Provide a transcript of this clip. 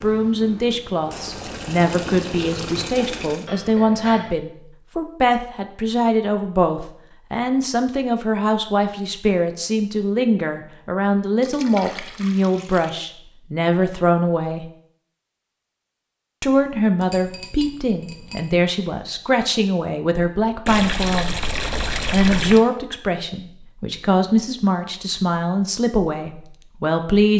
brooms and dishcloths never could be as distasteful as they once had been, for Beth had presided over both, and something of her housewifely spirit seemed to linger around the little mop and the old brush, never thrown away. Afterward her mother peeped in, and there she was, scratching away with her black pinafore on, and an absorbed expression which caused Mrs. March to smile and slip away, well pleased